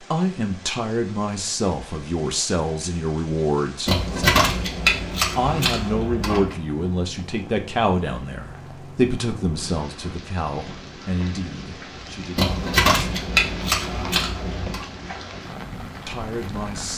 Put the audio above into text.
I am tired myself of your cells and your rewards. I have no reward for you unless you take that cow down there. They betook themselves to the cow, and indeed, she did not. Tired myself.